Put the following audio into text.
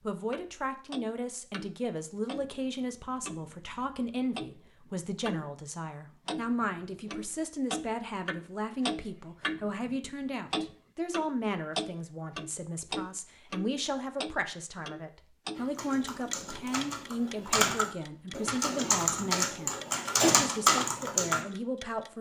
To avoid attracting notice and to give as little occasion as possible for talk and envy was the general desire. Now mind, if you persist in this bad habit of laughing at people, I will have you turned out. There's all manner of things wanted, said Miss Pross, and we shall have a precious time of it. Malicorne took up the pen, ink, and paper again, and presented them all to Nankin. Keep his respectful air, and he will pout for